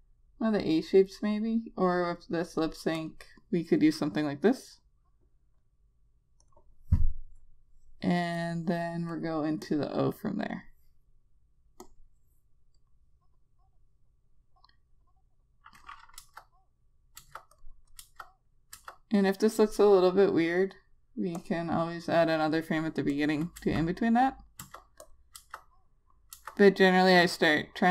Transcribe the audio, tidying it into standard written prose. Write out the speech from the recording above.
One of the A shapes maybe? Or with this lip sync, we could do something like this. And then we'll go into the O from there. And if this looks a little bit weird, we can always add another frame at the beginning to in between that. But generally I start trying